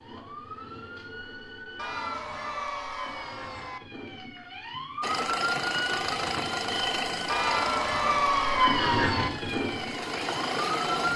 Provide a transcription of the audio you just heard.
(no speech)